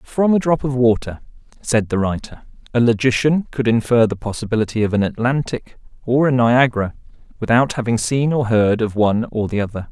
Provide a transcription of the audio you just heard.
From a drop of water, said the writer, a logician could infer the possibility of an Atlantic or a Niagara without having seen or heard of one or the other.